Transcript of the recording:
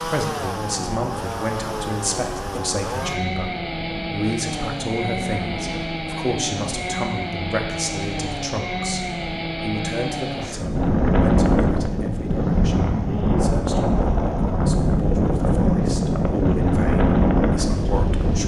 Presently Mrs. Mumford went up to inspect the forsaken chamber. Louise had packed all her things. Of course she must have tumbled them recklessly into the trunks. He returned to the plateau, went over it in every direction, searched all the grass on the border of the forest, all in vain. This unwarrantable